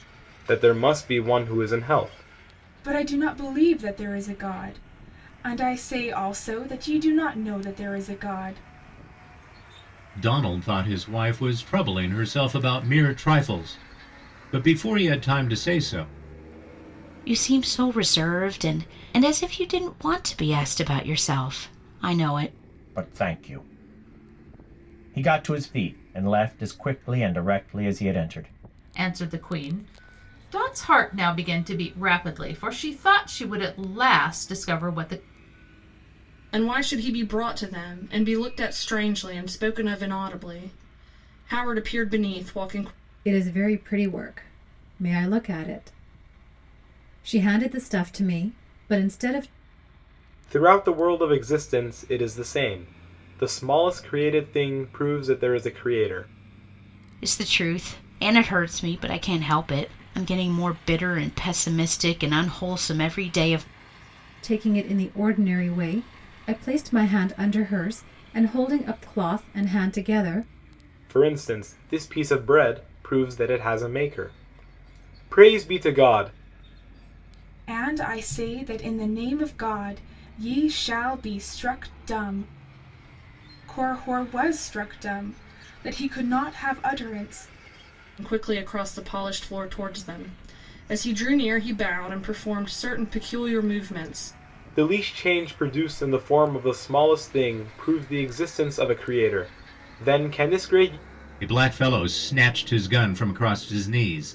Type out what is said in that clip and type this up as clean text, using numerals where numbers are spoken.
that there must be one who is in health. But I do not believe that there is a God. And I say also that ye do not know that there is a God. Donald thought his wife was troubling herself about mere trifles, but before he had time to say so, "You seem so reserved and as if you didn't want to be asked about yourself. I know it. But thank you." He got to his feet and left as quickly and directly as he had entered, answered the Queen. Dot's heart now began to beat rapidly, for she thought she would at last discover what the... And why should he be brought to them, and be looked at strangely, and spoken of inaudibly? Howard appeared beneath, walking... "It is very pretty work. May I look at it?" She handed the stuff to me, but instead of... Throughout the world of existence, it is the same. The smallest created thing proves that there is a creator. It's the truth, and it hurts me, but I can't help it. I'm getting more bitter and pessimistic and unwholesome every day of... Taking it in the ordinary way, I placed my hand under hers, and holding up cloth and hand together... For instance, this piece of bread proves that it has a maker. Praise be to God! And I say that in the name of God ye shall be struck dumb. Korihor was struck dumb, that he could not have utterance. Quickly across the polished floor towards them. As he drew near, he bowed and performed certain peculiar movements. The least change produced in the form of the smallest thing proves the existence of a creator. Then can this great... The black fellow snatched his gun from across his knees.